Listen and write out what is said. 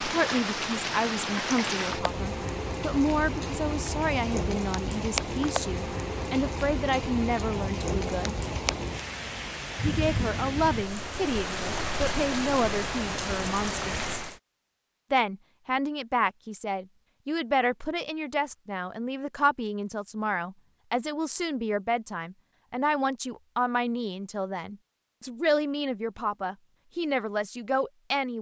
partly because I was uncomfortable, Papa, but more because I was sorry I had been naughty and displeased you, and afraid that I could never learn to do good." He gave her a loving, pitying look, but paid no other heed to her remonstrance. Then, handing it back, he said, "You had better put it in your desk now and leave the copying until tomorrow, as it will soon be your bedtime, and I want you on my knee until then. It's really mean of your Papa. He never lets you go anywhere."